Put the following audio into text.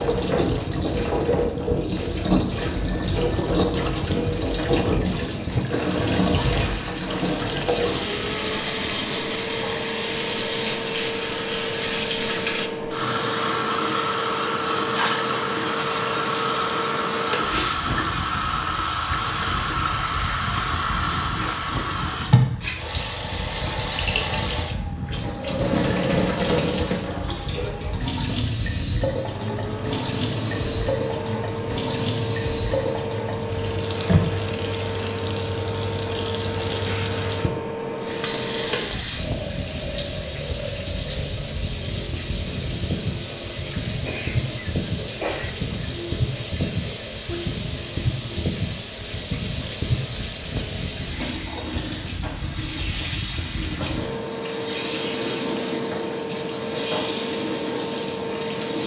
(no speech)